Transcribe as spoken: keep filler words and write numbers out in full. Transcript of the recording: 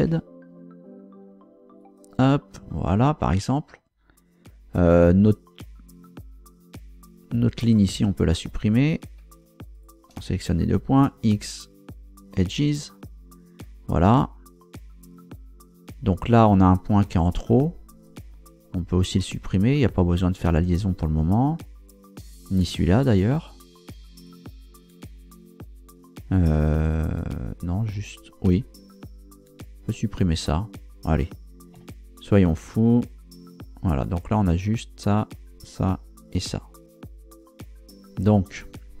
Hop, voilà, par exemple. Euh, notre, notre ligne ici, on peut la supprimer. On sélectionne les deux points, X, Edges. Voilà. Donc là, on a un point qui est en trop. On peut aussi le supprimer. Il n'y a pas besoin de faire la liaison pour le moment. Ni celui-là d'ailleurs. Euh, non, juste... Oui. On peut supprimer ça. Allez. Soyons fous. Voilà, donc là, on a juste ça, ça et ça. Donc,